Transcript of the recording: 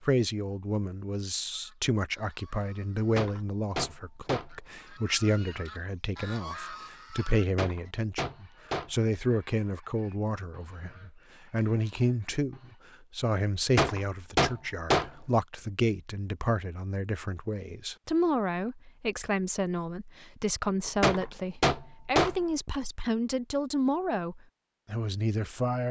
crazy old woman was too much occupied in bewailing the loss of her cloak, which the undertaker had taken off, to pay him any attention, so they threw a can of cold water over him, and when he came to, saw him safely out of the churchyard, locked the gate, and departed on their different ways. "Tomorrow?" exclaimed Sir Norman, disconsolately. "Everything is postponed until tomorrow." "There was neither fire